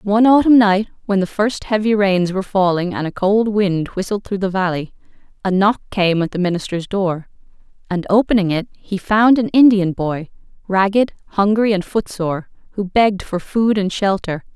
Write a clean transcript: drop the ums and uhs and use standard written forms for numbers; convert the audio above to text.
One autumn night, when the first heavy rains were falling and a cold wind whistled through the valley, a knock came at the minister's door, and opening it, he found an Indian boy, ragged, hungry and footsore, who begged for food and shelter.